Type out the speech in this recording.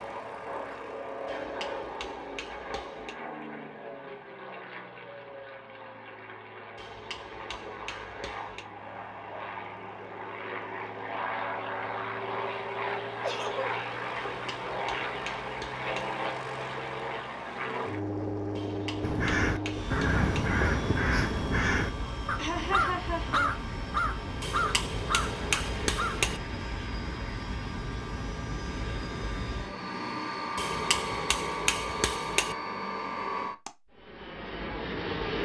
(no speech)